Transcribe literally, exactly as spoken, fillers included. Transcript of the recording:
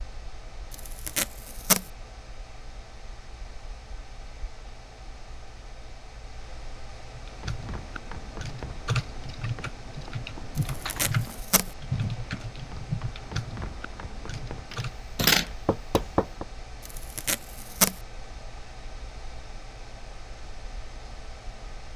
(no speech)